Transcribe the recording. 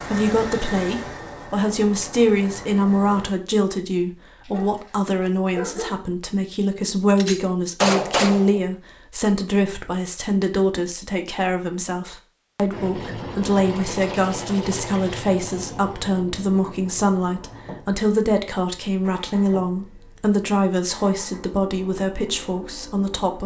Have you got the plague, or has your mysterious inamorata jilted you, or what other annoyance has happened to make you look as woebegone as old King Lear, sent adrift by his tender daughters to take care of himself? I'd walk and lay with their ghastly discoloured faces upturned to the mocking sunlight until the dead cart came rattling along, and the drivers hoisted the body with their pitchforks on the top